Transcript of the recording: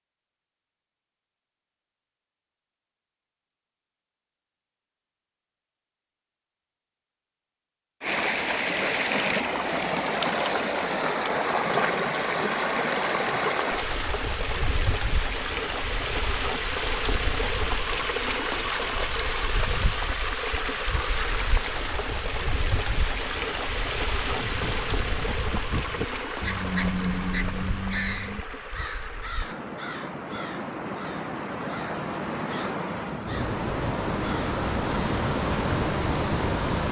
(no speech)